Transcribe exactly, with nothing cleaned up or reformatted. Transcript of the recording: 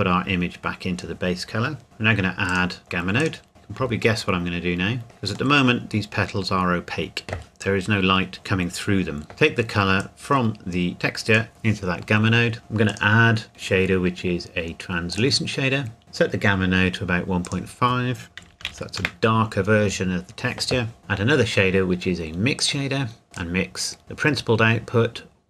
put our image back into the base color. I'm now going to add gamma node. You can probably guess what I'm going to do now, because at the moment these petals are opaque. There is no light coming through them. Take the color from the texture into that gamma node. I'm going to add a shader, which is a translucent shader. Set the gamma node to about one point five. So that's a darker version of the texture. Add another shader, which is a mix shader, and mix the principled output